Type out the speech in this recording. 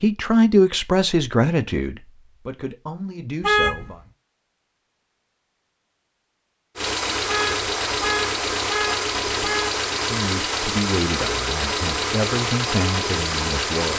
He tried to express his gratitude, but could only do so by... to be waited on and have everything found for them in this world.